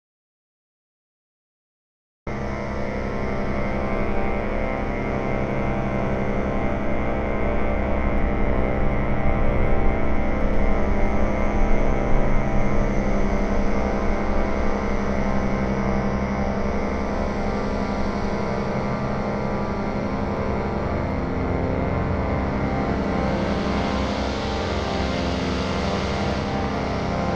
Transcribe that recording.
(no speech)